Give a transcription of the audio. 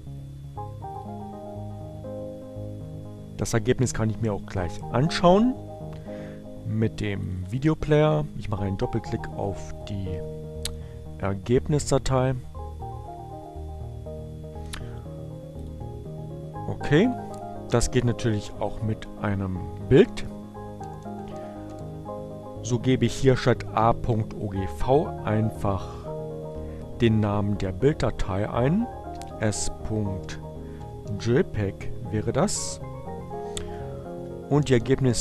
Das Ergebnis kann ich mir auch gleich anschauen mit dem Videoplayer. Ich mache einen Doppelklick auf die Ergebnisdatei. Okay, das geht natürlich auch mit einem Bild. So gebe ich hier statt a.ogv einfach den Namen der Bilddatei ein. s.jpg wäre das. Und die Ergebnisse